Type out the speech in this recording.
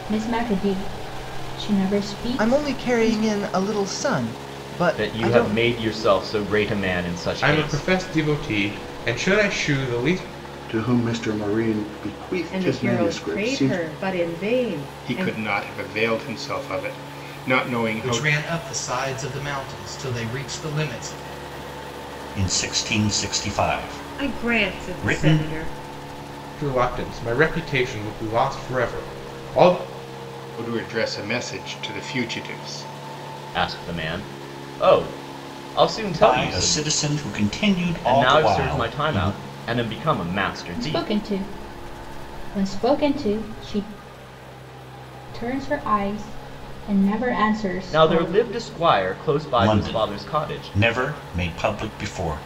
Miss McAdee. She never speaks. I'm only carrying in a little son, but that you have made yourself so great a man in such haste. I'm a professed devotee, and should I shew the least to whom Mr. Marine bequeathed his manuscript. And the hero prayed her, but in vain. He could not have availed himself of it, not knowing how... Which ran up the sides of the mountains till they reached the limits. In 1665. I grant, said the senator. Reluctance, my reputation will be lost forever. All to address a message to the fugitives, asked the man. Oh, I'll soon tell you. A citizen who continued all the while. And now I've served my time out, and have become a master thief. When spoken to, she turns her eyes and never answers. Now there lived a squire close by his father's cottage. Never made public before.